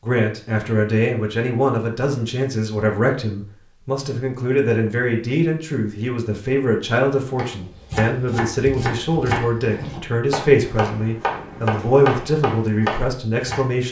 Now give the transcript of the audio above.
Grant, after a day in which any one of a dozen chances would have wrecked him, must have concluded that in very deed and truth he was the favorite child of fortune. The man who had been sitting with his shoulder toward Dick turned his face presently, and the boy with difficulty repressed an exclamation.